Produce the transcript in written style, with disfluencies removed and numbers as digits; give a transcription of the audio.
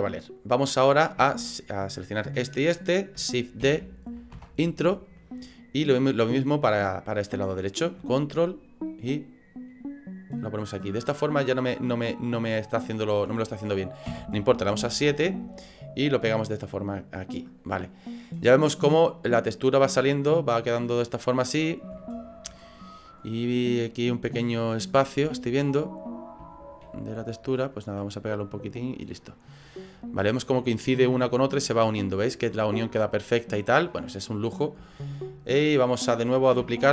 Vale, vamos ahora a seleccionar este y este, Shift D, intro, y lo mismo para este lado derecho, control y lo ponemos aquí. De esta forma ya no me lo está haciendo bien. No importa, le damos a 7 y lo pegamos de esta forma aquí. Vale, ya vemos cómo la textura va saliendo, va quedando de esta forma así. Y aquí un pequeño espacio, estoy viendo, de la textura. Pues nada, vamos a pegarlo un poquitín y listo. Vale, vemos cómo coincide una con otra y se va uniendo. ¿Veis? Que la unión queda perfecta y tal. Bueno, ese es un lujo. Y vamos a de nuevo a duplicar.